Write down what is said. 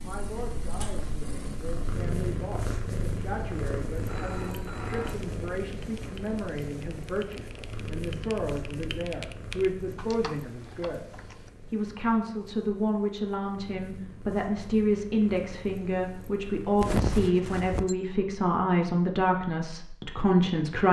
My Lord God and we walk in statuary, but Christians graciously commemorating his virtues and the sorrows of his heir, who is disposing of his goods. He was counsel to the one which alarmed him by that mysterious index finger which we all perceive whenever we fix our eyes on the darkness. But conscience cried